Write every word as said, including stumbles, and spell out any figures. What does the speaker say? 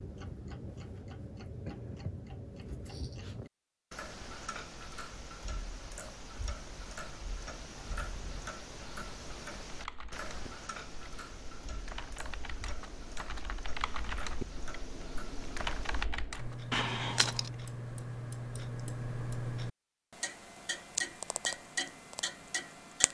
(no speech)